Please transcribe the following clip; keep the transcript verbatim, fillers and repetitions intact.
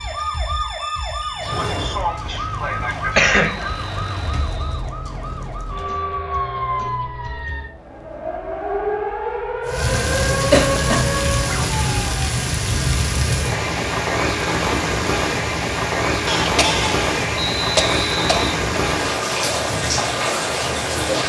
What's the song we should play like this?